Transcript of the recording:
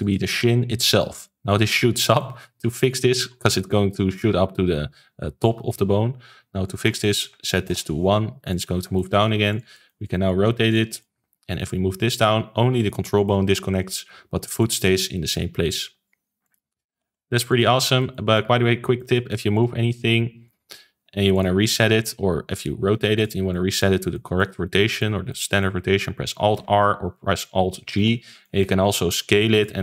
to be the shin itself. Now this shoots up. To fix this, because it's going to shoot up to the top of the bone. Now to fix this, set this to 1 and it's going to move down again. We can now rotate it. And if we move this down, only the control bone disconnects, but the foot stays in the same place. That's pretty awesome. But by the way, quick tip, if you move anything and you want to reset it, or if you rotate it and you want to reset it to the correct rotation or the standard rotation, press Alt-R or press Alt-G. And you can also scale it and